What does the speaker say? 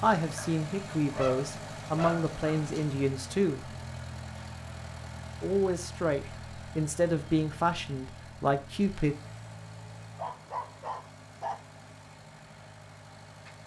I have seen hickory bows among the Plains Indians too. Always straight, instead of being fashioned like Cupid